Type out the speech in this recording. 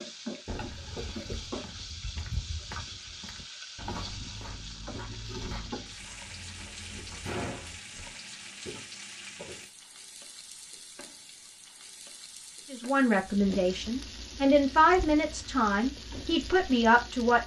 Is one recommendation, and in 5 minutes' time he'd put me up to what